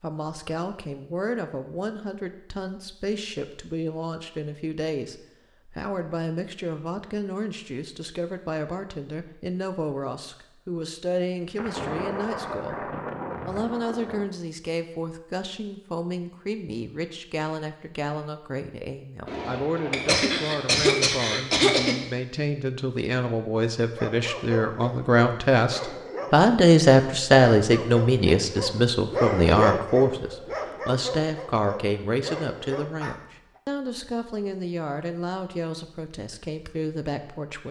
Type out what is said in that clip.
From Moscow came word of a 100-ton spaceship to be launched in a few days, powered by a mixture of vodka and orange juice discovered by a bartender in Novorossiysk, who was studying chemistry in night school. 11 other Guernseys gave forth gushing, foaming, creamy, rich gallon after gallon of grade A milk. I've ordered a double guard around the barn to be maintained until the animal boys have finished their on-the-ground test. 5 days after Sally's ignominious dismissal from the armed forces, a staff car came racing up to the ranch. Sound of scuffling in the yard and loud yells of protest came through the back porch window.